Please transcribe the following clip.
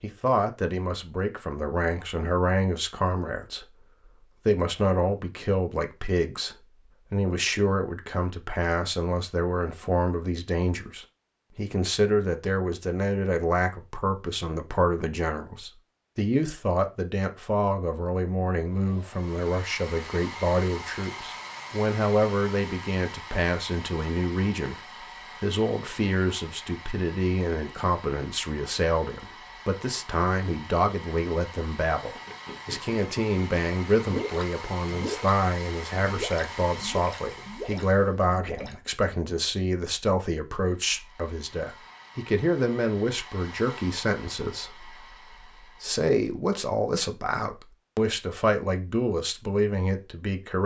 He thought that he must break from the ranks and harangue his comrades. They must not all be killed like pigs, and he was sure it would come to pass unless they were informed of these dangers. He considered that there was denoted a lack of purpose on the part of the generals. The youth thought the damp fog of early morning moved from the rush of a great body of troops. When, however, they began to pass into a new region, his old fears of stupidity and incompetence reassailed him. But this time he doggedly let them babble. His canteen banged rhythmically upon his thigh, and his haversack bobbed softly. He glared about him, expecting to see the stealthy approach of his death. He could hear the men whisper jerky sentences. "Say, what's all this about?" Wished to fight like duelists, believing it to be correct.